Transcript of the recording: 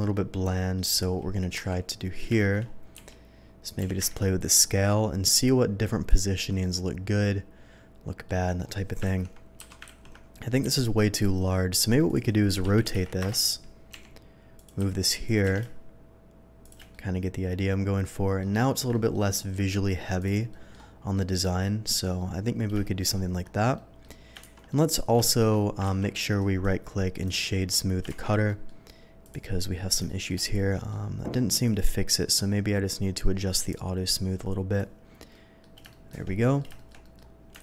a little bit bland, so what we're going to try to do here is maybe just play with the scale and see what different positionings look good, look bad, and that type of thing. I think this is way too large, so maybe what we could do is rotate this, move this here, kind of get the idea I'm going for, and now it's a little bit less visually heavy on the design, so I think maybe we could do something like that. And let's also make sure we right click and shade smooth the cutter, because we have some issues here. That didn't seem to fix it, so maybe I just need to adjust the auto smooth a little bit. There we go.